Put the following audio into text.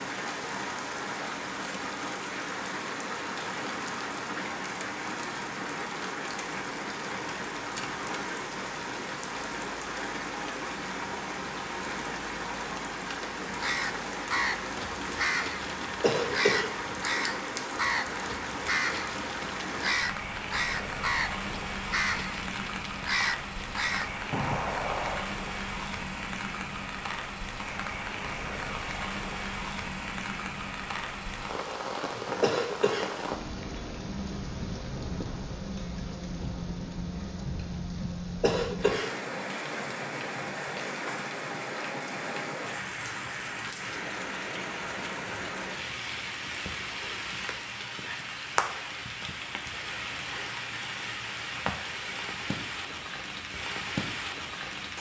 (no speech)